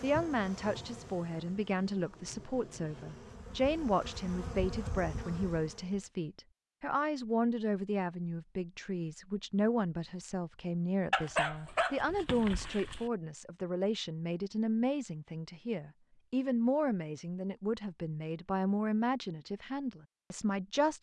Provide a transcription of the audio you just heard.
The young man touched his forehead and began to look the supports over. Jane watched him with bated breath when he rose to his feet. Her eyes wandered over the avenue of big trees, which no one but herself came near at this hour. The unadorned straightforwardness of the relation made it an amazing thing to hear, even more amazing than it would have been made by a more imaginative handler. "It's my just